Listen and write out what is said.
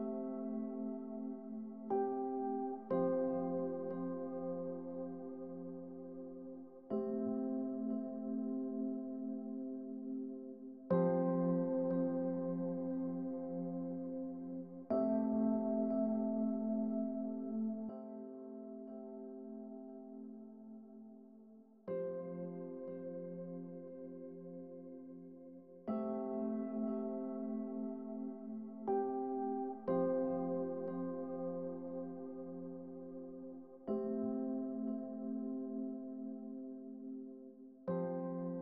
(no speech)